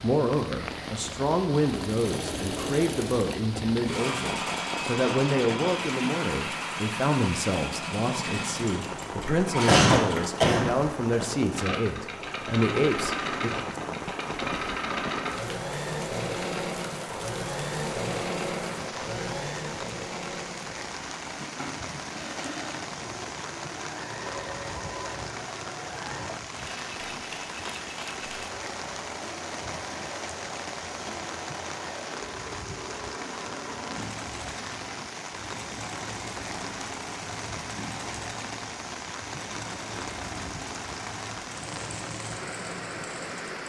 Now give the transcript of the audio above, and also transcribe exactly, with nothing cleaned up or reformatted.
Moreover, a strong wind rose and carried the boat into mid-ocean, so that when they awoke in the morning, they found themselves lost at sea. The prince and his followers came down from their seats and ate, and the apes...